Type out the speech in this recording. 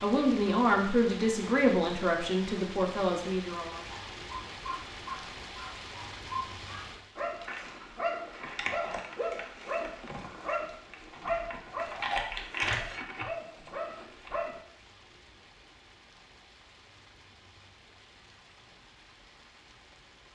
A wound in the arm proved a disagreeable interruption to the poor fellow's meteor.